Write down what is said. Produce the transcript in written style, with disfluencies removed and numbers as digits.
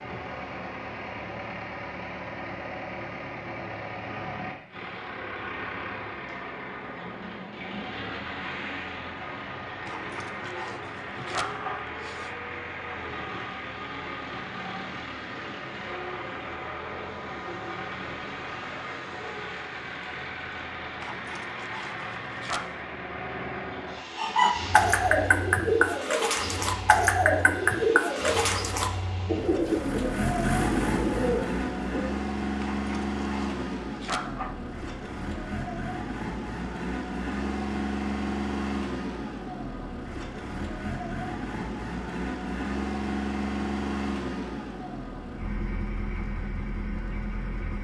(no speech)